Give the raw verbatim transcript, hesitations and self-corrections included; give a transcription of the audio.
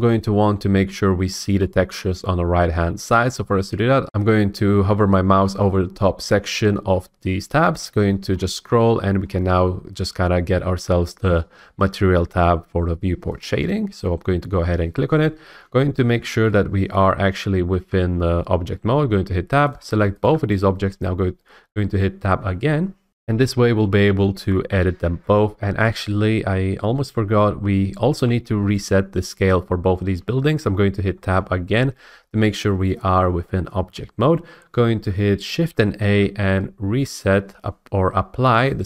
We're going to want to make sure we see the textures on the right hand side. So for us to do that, I'm going to hover my mouse over the top section of these tabs, going to just scroll, and we can now just kind of get ourselves the material tab for the viewport shading. So I'm going to go ahead and click on it, going to make sure that we are actually within the object mode, going to hit tab, select both of these objects, now go, going to hit tab again. And this way we'll be able to edit them both. And actually, I almost forgot, we also need to reset the scale for both of these buildings. I'm going to hit tab again to make sure we are within object mode. Going to hit shift and A and reset up or apply the